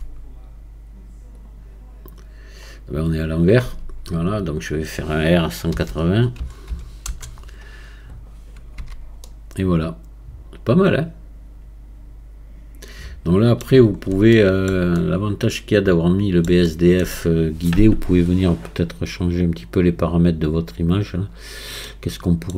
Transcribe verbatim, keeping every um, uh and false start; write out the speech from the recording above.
Ben, on est à l'envers. Voilà, donc je vais faire un R à cent quatre-vingts. Et voilà. Pas mal, hein. Donc là, après, vous pouvez, euh, l'avantage qu'il y a d'avoir mis le B S D F euh, guidé, vous pouvez venir peut-être changer un petit peu les paramètres de votre image. Qu'est-ce qu'on pourrait